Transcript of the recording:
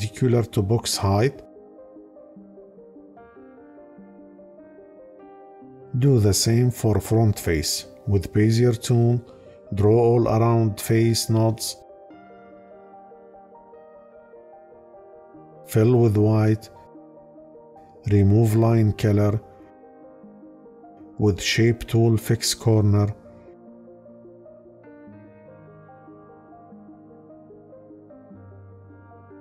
perpendicular to box height. Do the same for front face. With Bezier tool, draw all around face nodes. Fill with white. Remove line color. With shape tool, fix corner.